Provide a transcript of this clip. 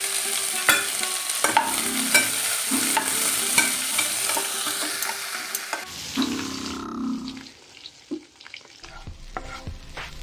(no speech)